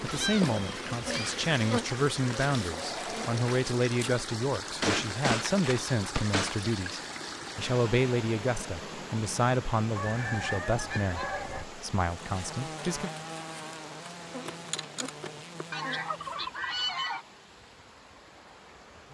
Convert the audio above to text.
At the same moment, Constance Channing was traversing the boundaries, on her way to Lady Augusta York's, where she had, some day since, commenced her duties. "I shall obey Lady Augusta, and decide upon the one who shall best marry," smiled Constance.